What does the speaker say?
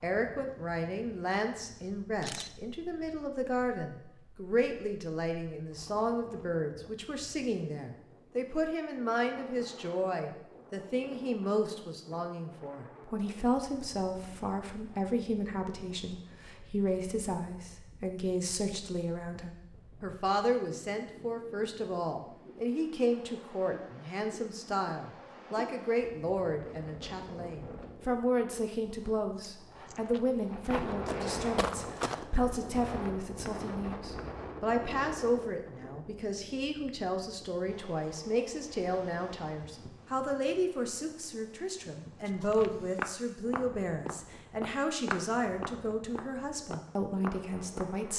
Eric went riding, lance in rest, into the middle of the garden, greatly delighting in the song of the birds which were singing there. They put him in mind of his joy, the thing he most was longing for. When he felt himself far from every human habitation, he raised his eyes and gazed searchingly around him. Her father was sent for first of all, and he came to court in handsome style, like a great lord and a chatelaine. From words they came to blows, and the women, frightened at the disturbance, pelted Tephany with insulting names. But I pass over it now, because he who tells a story twice makes his tale now tiresome. How the lady forsook Sir Tristram, and bode with Sir Bleoberis, and how she desired to go to her husband. Outlined against the white